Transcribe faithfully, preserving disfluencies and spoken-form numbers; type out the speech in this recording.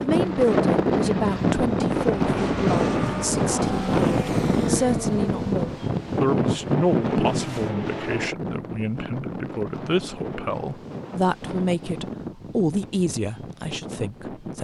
The main building was about twenty-four feet long and sixteen wide, certainly not more. There was no possible indication that we intended to go to this hotel. That will make it all the easier, I should think.